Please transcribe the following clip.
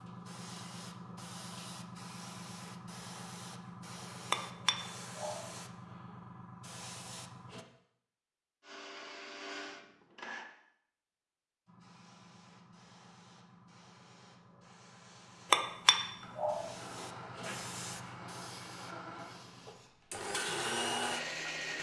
(no speech)